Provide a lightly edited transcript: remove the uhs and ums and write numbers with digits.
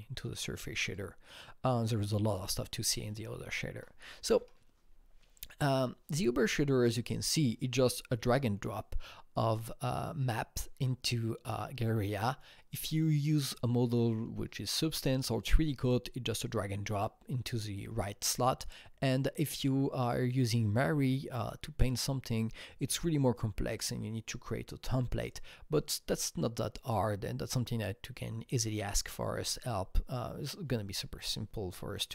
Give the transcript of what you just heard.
into the surface shader. There's a lot of stuff to see in the other shader. So the Uber shader, as you can see, is just a drag and drop of maps into Galleria. If you use a model which is Substance or 3D Coat, it's just a drag and drop into the right slot. And if you are using Mari to paint something, it's really more complex and you need to create a template. But that's not that hard, and that's something that you can easily ask for us help. It's going to be super simple for us